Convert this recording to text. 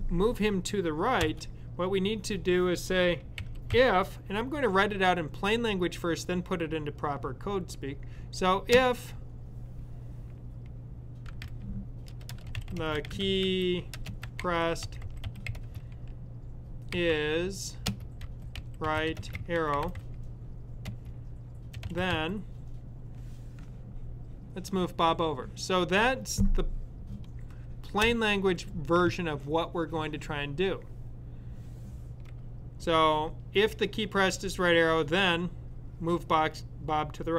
move him to the right, what we need to do is say if, and I'm going to write it out in plain language first, then put it into proper code speak. So if the key pressed is right arrow, then let's move Bob over. So that's the plain language version of what we're going to try and do. So if the key pressed is right arrow, then move Bob to the right.